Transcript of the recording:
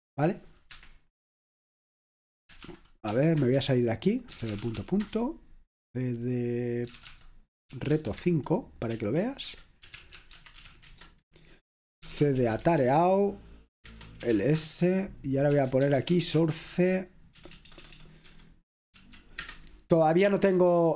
¿vale? A ver, me voy a salir de aquí, cd. De reto 5, para que lo veas. cd atareado, ls, y ahora voy a poner aquí source. Todavía no tengo